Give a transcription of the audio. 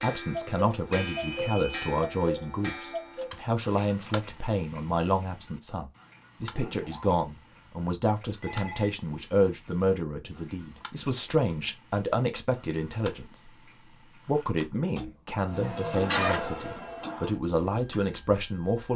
Absence cannot have rendered you callous to our joys and griefs. And how shall I inflict pain on my long-absent son? This picture is gone, and was doubtless the temptation which urged the murderer to the deed. This was strange and unexpected intelligence. What could it mean? Candor, the same veracity, but it was allied to an expression more full